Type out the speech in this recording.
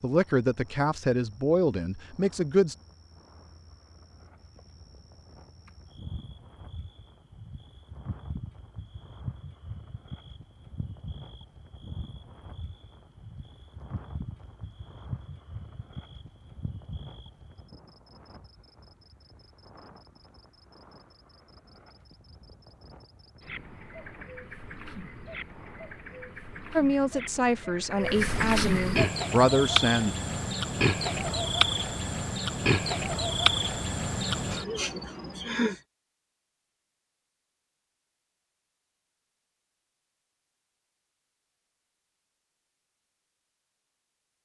The liquor that the calf's head is boiled in makes a good For meals at Cypher's on 8th Avenue. Brother, send.